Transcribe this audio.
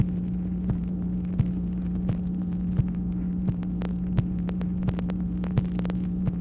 (no speech)